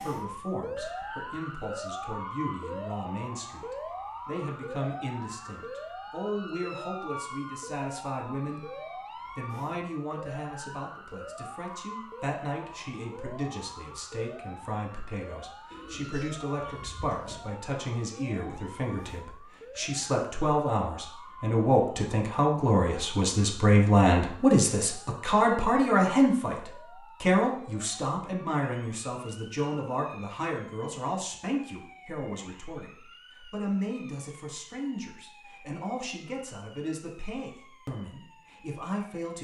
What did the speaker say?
Her reforms, her impulses toward beauty in raw Main Street, they had become indistinct. "Oh, we're hopeless, we dissatisfied women." "Then why do you want to have us about the place? To fret you?" That night she ate prodigiously of steak and fried potatoes. She produced electric sparks by touching his ear with her fingertip. She slept 12 hours and awoke to think how glorious was this brave land. "What is this, a card party or a hen fight? Carol, you stop admiring yourself as the Joan of Arc of the hired girls or I'll spank you," Carol was retorting. "But a maid does it for strangers, and all she gets out of it is the pay. If I fail to